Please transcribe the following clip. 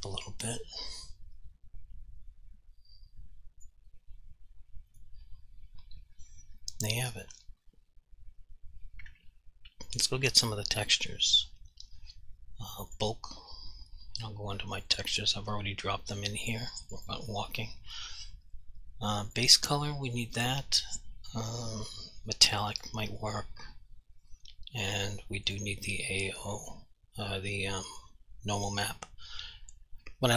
a little bit. There you have it. Let's go get some of the textures. Bulk. I'll go into my textures. I've already dropped them in here. We're walking. Base color, we need that. Metallic might work. And we do need the AO, the normal map.